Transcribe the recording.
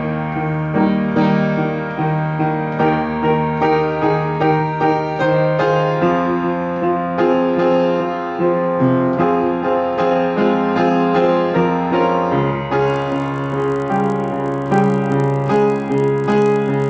(no speech)